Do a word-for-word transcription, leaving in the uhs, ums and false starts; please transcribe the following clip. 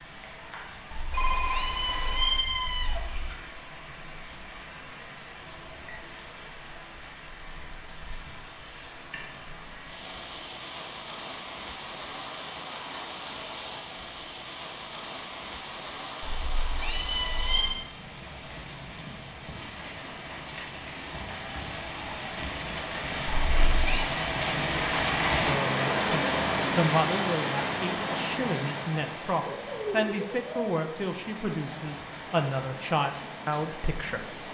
The mother will have eight shillings net profit and be fit for work till she produces another child. Picture.